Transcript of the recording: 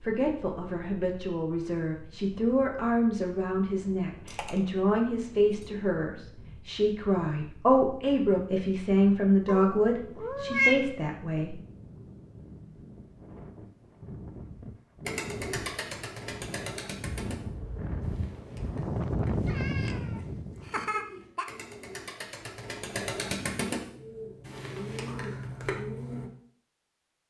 Forgetful of her habitual reserve, she threw her arms around his neck, and drawing his face to hers, she cried, "Oh, Abram!" If he sang from the dogwood, she faced that way.